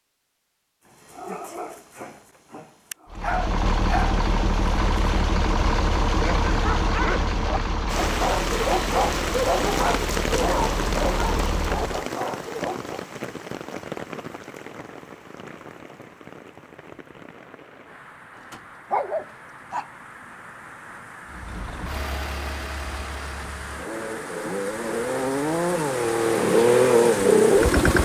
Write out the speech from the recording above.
(no speech)